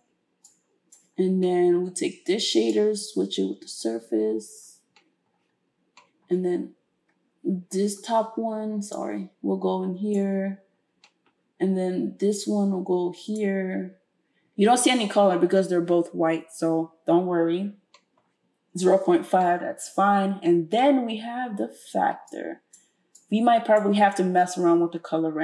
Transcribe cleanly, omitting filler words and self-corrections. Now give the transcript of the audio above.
And then we'll take this shader, switch it with the surface. And then this top one, will go in here. And then this one will go here. You don't see any color because they're both white, so don't worry. 0.5, that's fine. And then we have the factor. We might probably have to mess around with the color